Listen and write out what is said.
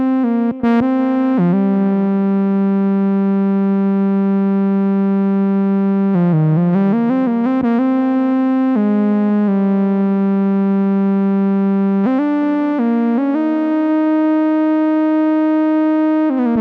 (no speech)